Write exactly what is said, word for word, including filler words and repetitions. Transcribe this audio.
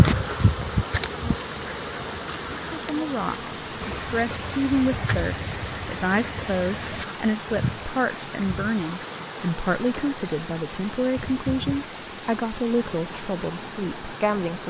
Sits on the rock, his breast heaving with thirst, his eyes closed, and his lips parched and burning, and partly comforted by the temporary conclusion, I got a little troubled sleep. Gambling